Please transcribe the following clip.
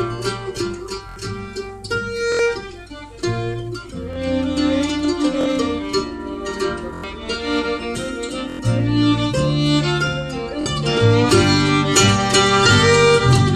(no speech)